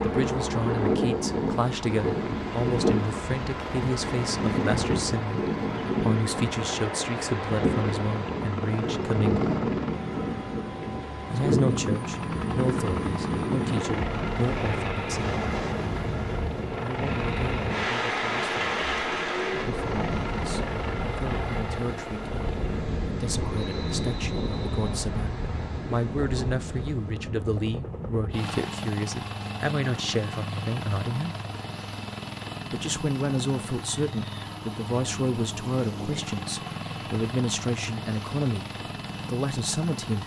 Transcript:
The bridge was drawn and the gates clashed together, almost in the frantic, hideous face of the master's sinner, one whose features showed streaks of blood from his wound and rage commingled. It has no church, no authorities, no teacher, no orthodoxy. Desecrated the statue of the god Saban. My word is enough for you, Richard of the Lee, roared he furiously. Am I not sheriff of Nottingham? But just when Ranazor felt certain that the viceroy was tired of questions of administration and economy, the latter summoned him